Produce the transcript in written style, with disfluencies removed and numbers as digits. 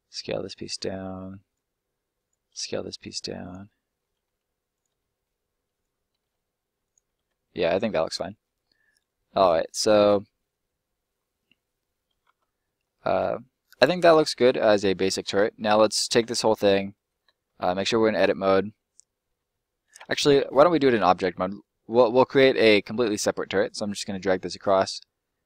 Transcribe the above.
Scale this piece down. Scale this piece down. Yeah, I think that looks fine. Alright, so I think that looks good as a basic turret. Now let's take this whole thing, make sure we're in edit mode. Actually, why don't we do it in object mode? We'll create a completely separate turret, so I'm just going to drag this across.